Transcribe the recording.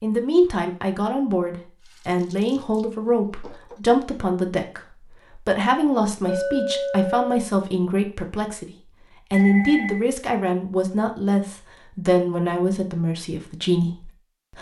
In the meantime, I got on board, and laying hold of a rope, jumped upon the deck. But having lost my speech, I found myself in great perplexity, and indeed the risk I ran was not less than when I was at the mercy of the genie.